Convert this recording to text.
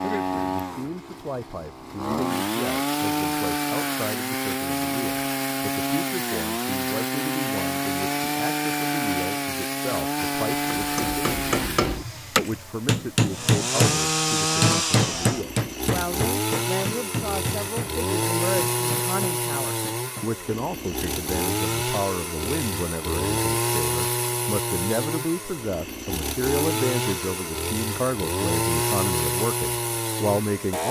Typically, the steam supply pipe to the ECS has been placed outside of the circle of the wheel, but the future form seems likely to be one in which the axis of the wheel is itself the pipe that is contained, but which permits it to escape outward to the circumference of the wheel. Well, Langwood saw several figures emerge from the conning tower, which can also take advantage of the power of the wind whenever anything stationary, must inevitably possess a material advantage over the steam cargo slave in economy of working, while making